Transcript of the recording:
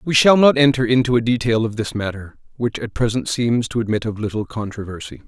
We shall not enter into a detail of this matter, which at present seems to admit of little controversy.